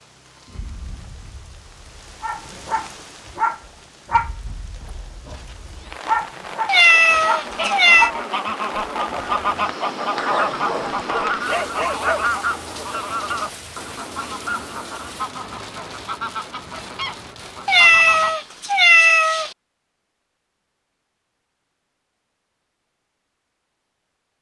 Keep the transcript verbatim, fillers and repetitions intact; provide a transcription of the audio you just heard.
(no speech)